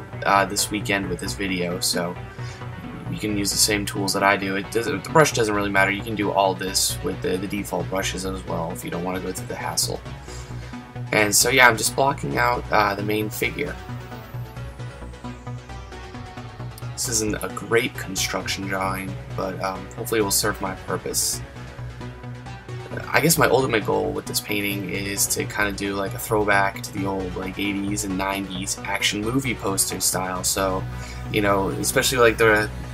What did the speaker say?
this weekend with this video, so you can use the same tools that I do. The brush doesn't really matter. You can do all this with the default brushes as well if you don't want to go through the hassle. And so yeah, I'm just blocking out the main figure. This isn't a great construction drawing, but hopefully it will serve my purpose. I guess my ultimate goal with this painting is to kind of do like a throwback to the old like 80s and 90s action movie poster style. So, you know, especially like the